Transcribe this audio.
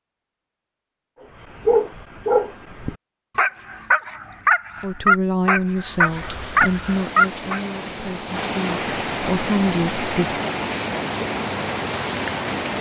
For to rely on yourself and not let any other person see or handle this